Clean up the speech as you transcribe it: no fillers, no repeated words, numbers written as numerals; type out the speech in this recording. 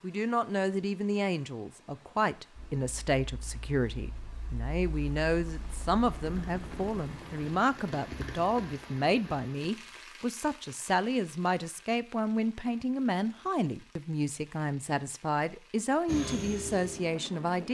We do not know that even the angels are quite in a state of security. Nay, we know that some of them have fallen. The remark about the dog, if made by me, was such a sally as might escape one when painting a man highly. Of music, I am satisfied, is owing to the association of ideas